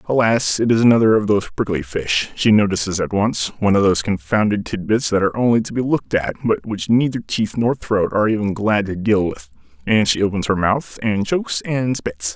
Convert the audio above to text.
Alas, it is another of those prickly fish. She notices at once, one of those confounded tidbits that are only to be looked at, but which neither teeth nor throat are even glad to deal with. And she opens her mouth, and chokes, and spits.